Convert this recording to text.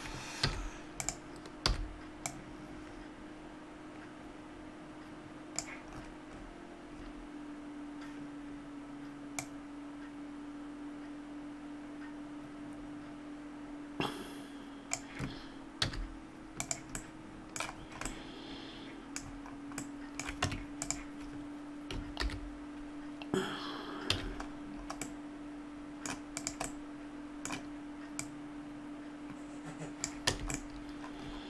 (no speech)